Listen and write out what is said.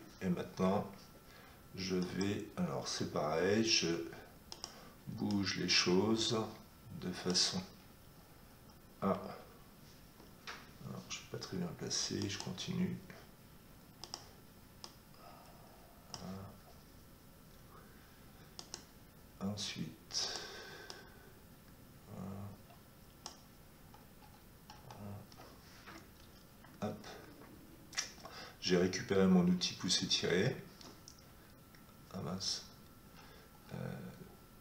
Et maintenant, je vais, alors c'est pareil, je bouge les choses de façon à... Alors, je ne suis pas très bien placé, je continue. Voilà. Ensuite... J'ai récupéré mon outil pousser-tirer. Ah mince.